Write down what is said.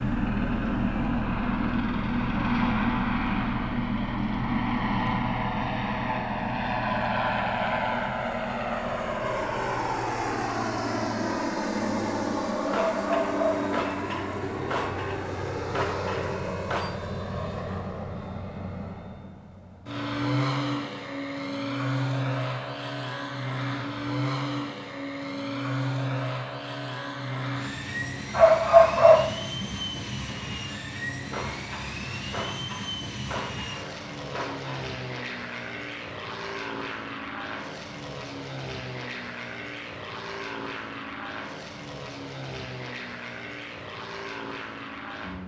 (no speech)